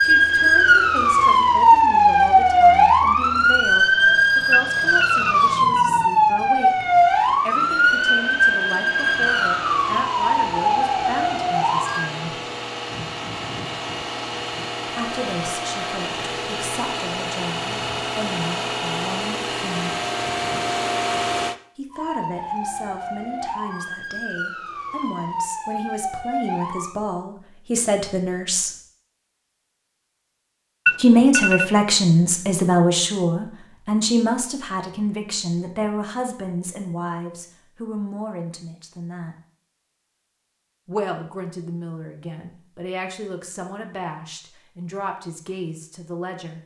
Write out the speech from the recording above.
She turned her face toward the open window all the time, and being veiled, the girls could not see whether she was asleep or awake. Everything pertaining to the life before her at Briarwood was bound to interest Anne. After this, she thought, accepted the job, and made a long commute. He thought of it himself many times that day, and once, when he was playing with his ball, he said to the nurse, "She made her reflections, Isabel was sure, and she must have had a conviction that there were husbands and wives who were more intimate than that." "Well," grunted the miller again, but he actually looked somewhat abashed and dropped his gaze to the ledger.